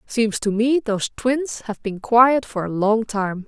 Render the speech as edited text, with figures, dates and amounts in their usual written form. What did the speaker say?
Seems to me those twins have been quiet for a long time.